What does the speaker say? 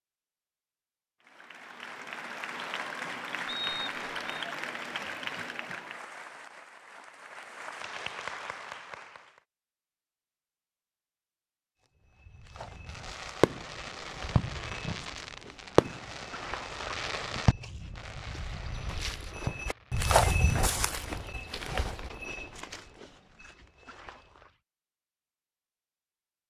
(no speech)